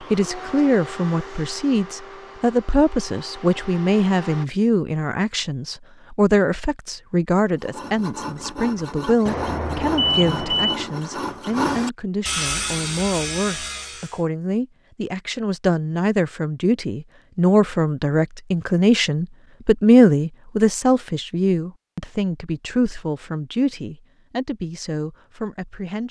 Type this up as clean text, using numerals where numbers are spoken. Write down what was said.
It is clear from what precedes that the purposes which we may have in view in our actions, or their effects regarded as ends and springs of the will, cannot give to actions any unconditional or moral worth. Accordingly, the action was done neither from duty nor from direct inclination, but merely with a selfish view. The thing to be truthful from duty, and to be so from apprehension